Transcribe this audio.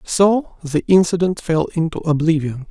So the incident fell into oblivion.